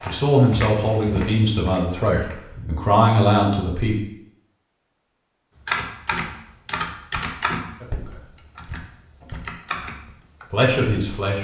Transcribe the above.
He saw himself holding the Deemster by the throat, and crying aloud to the people flesh of his flesh,